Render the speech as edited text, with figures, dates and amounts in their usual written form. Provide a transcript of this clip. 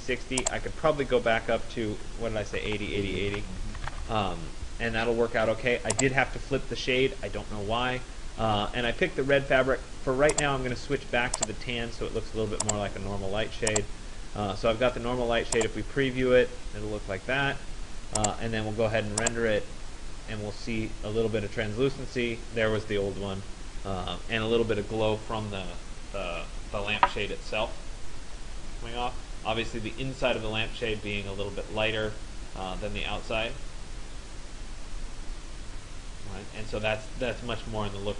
60. I could probably go back up to, what did I say, 80, 80, 80. And that'll work out okay. I did have to flip the shade. I don't know why. And I picked the red fabric. For right now, I'm going to switch back to the tan so it looks a little bit more like a normal light shade. So I've got the normal light shade. If we preview it, it'll look like that. And then we'll go ahead and render it, and we'll see a little bit of translucency. There was the old one. And a little bit of glow from the lampshade itself coming off. Obviously, the inside of the lampshade being a little bit lighter than the outside. Right? And so that's much more in the look